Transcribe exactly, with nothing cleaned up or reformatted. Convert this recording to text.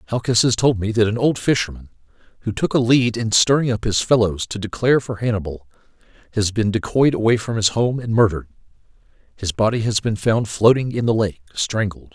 Alcestis told me that an old fisherman, who took a lead in stirring up his fellows to declare for Hannibal, has been decoyed away from his home and murdered. His body has been found floating in the lake, strangled.